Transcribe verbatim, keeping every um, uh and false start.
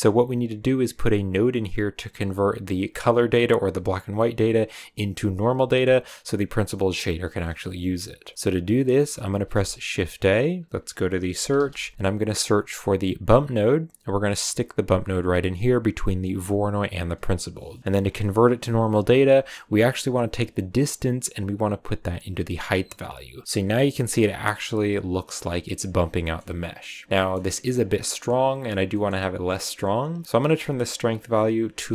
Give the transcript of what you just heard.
So what we need to do is put a node in here to convert the color data or the black and white data into normal data so the principled shader can actually use it. So to do this, I'm going to press Shift A. Let's go to the search, and I'm going to search for the bump node, and we're going to stick the bump node right in here between the Voronoi and the principled. And then to convert it to normal data, we actually want to take the distance and we want to put that into the height value. So now you can see it actually looks like it's bumping out the mesh. Now this is a bit strong and I do want to have it less strong. So I'm going to turn the strength value to